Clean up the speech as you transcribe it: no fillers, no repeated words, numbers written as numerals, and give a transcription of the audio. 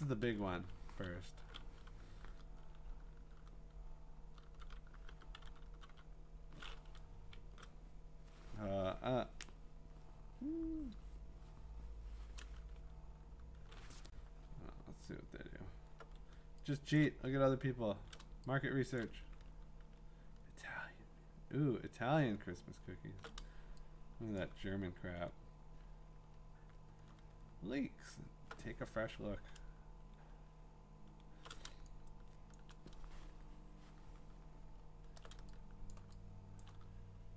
The big one first. Let's see what they do. Just cheat. Look at other people. Market research. Italian. Ooh, Italian Christmas cookies. Look at that German crap. Leaks. Take a fresh look.